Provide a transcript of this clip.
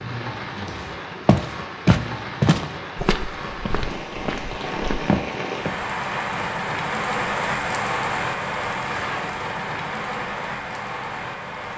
(no speech)